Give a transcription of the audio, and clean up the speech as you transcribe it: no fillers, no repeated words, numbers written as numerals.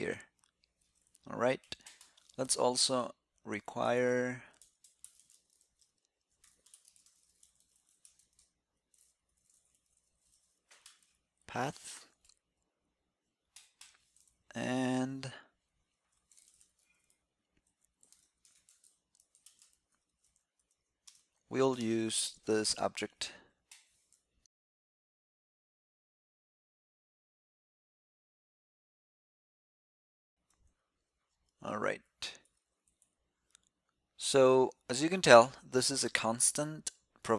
here. All right, let's also require path and we'll use this object all right. So as you can tell, this is a constant